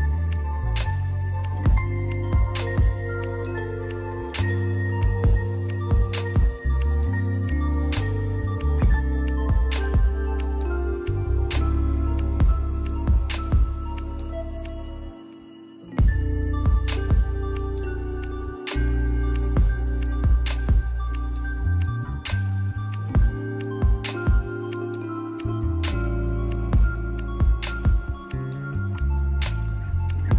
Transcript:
(no speech)